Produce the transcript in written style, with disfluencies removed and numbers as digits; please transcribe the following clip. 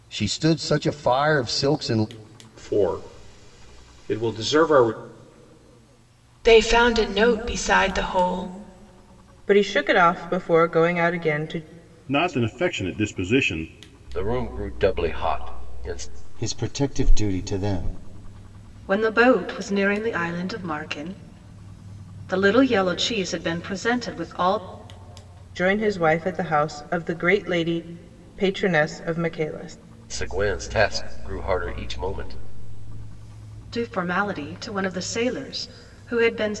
She stood such a fire of silks and... 4. It will deserve our... They found a note beside the hole. But he shook it off before going out again to... Not an affectionate disposition. The room grew doubly hot. His protective duty to them. When the boat was nearing the island of Marken, the little yellow cheese had been presented with all... Join his wife at the house of the great lady, patroness of Michaelis. Seguin's task grew harder each moment. Due formality to one of the sailors who had been